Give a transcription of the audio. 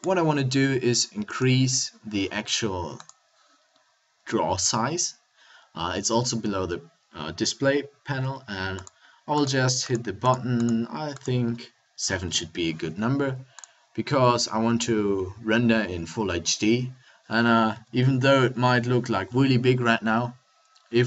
what I want to do is increase the actual draw size. It's also below the display panel, and I'll just hit the button. I think 7 should be a good number because I want to render in full HD. And even though it might look like really big right now, if